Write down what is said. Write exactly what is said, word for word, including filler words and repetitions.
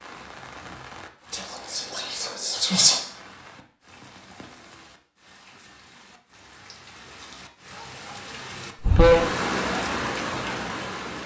four